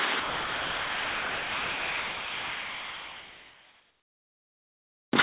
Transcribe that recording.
(no speech)